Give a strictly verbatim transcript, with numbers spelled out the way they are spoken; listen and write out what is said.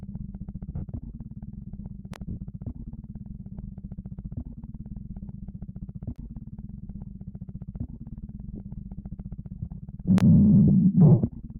(no speech)